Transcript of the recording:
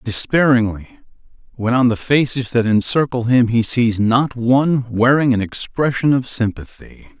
despairingly, when on the faces that encircle him he sees not one wearing an expression of sympathy.